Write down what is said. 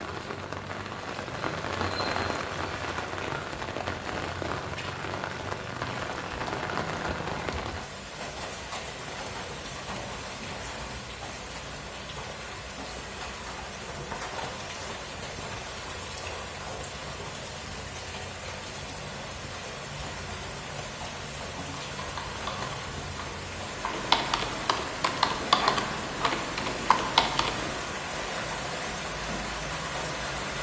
(no speech)